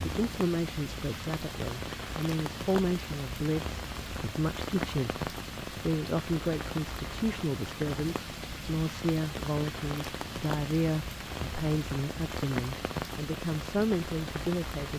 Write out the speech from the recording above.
The inflammation spreads rapidly, and there is formation of blebs with much itching. There is often great constitutional disturbance, nausea, vomiting, diarrhea, pains in the abdomen, and becomes so mentally debilitated